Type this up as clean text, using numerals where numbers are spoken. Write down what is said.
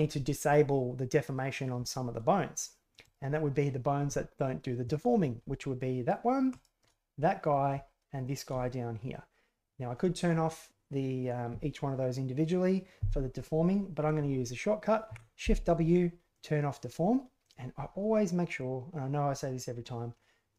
to disable the deformation on some of the bones. And that would be the bones that don't do the deforming, which would be that one, that guy, and this guy down here. Now I could turn off the each one of those individually for the deforming, but I'm going to use the shortcut, Shift W, turn off deform. And I always make sure, and I know I say this every time,